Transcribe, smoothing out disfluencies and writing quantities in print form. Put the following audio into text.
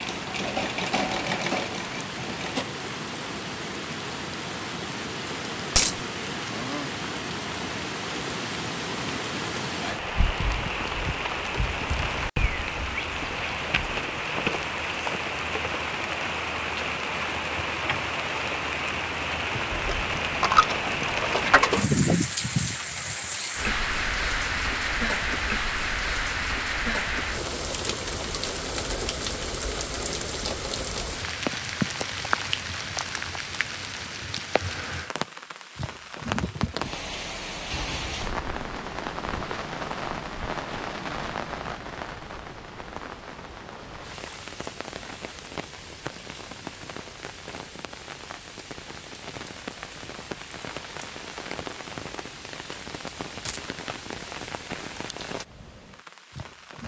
(no speech)